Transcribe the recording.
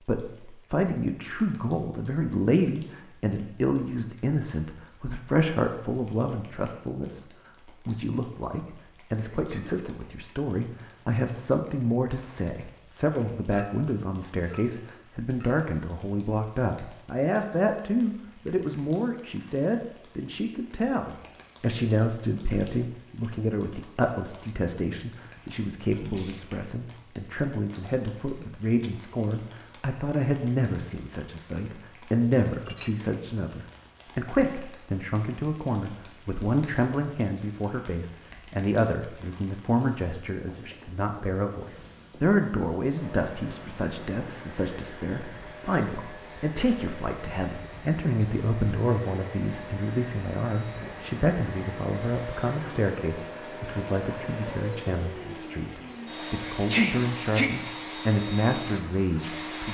but finding you true gold, a very lady, and an ill-used innocent, with a fresh heart full of love and trustfulness, which you look like, and is quite consistent with your story, I have something more to say. Several of the back windows on the staircase had been darkened or wholly blocked up. I asked that too, but it was more, she said, than she could tell. As she now stood panting, looking at her with the utmost detestation that she was capable of expressing, and trembling from head to foot with rage and scorn, I thought I had never seen such a sight, and never could see such another. And quick, then shrunk into a corner, with one trembling hand before her face, and the other making the former gesture as if she could not bear a voice. There are doorways and dust heaps for such deaths and such despair. Find one, and take your flight to heaven. Entering at the open door of one of these, and releasing my arm, she beckoned me to follow her up the common staircase, which was like a tributary channel to the street. Its cold stir and sharpness, and its master rage, who